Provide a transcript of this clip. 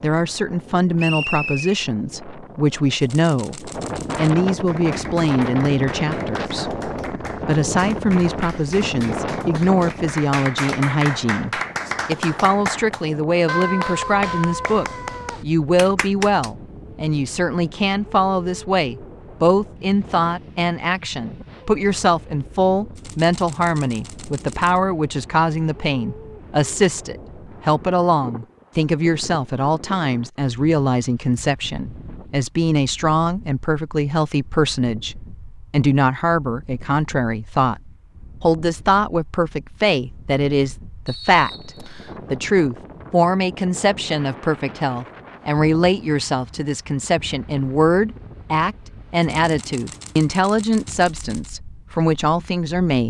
There are certain fundamental propositions which we should know, and these will be explained in later chapters. But aside from these propositions, ignore physiology and hygiene. If you follow strictly the way of living prescribed in this book, you will be well, and you certainly can follow this way, both in thought and action. Put yourself in full mental harmony with the power which is causing the pain. Assist it. Help it along. Think of yourself at all times as realizing conception, as being a strong and perfectly healthy personage, and do not harbor a contrary thought. Hold this thought with perfect faith that it is the fact, the truth. Form a conception of perfect health and relate yourself to this conception in word, act, and attitude. The intelligent substance from which all things are made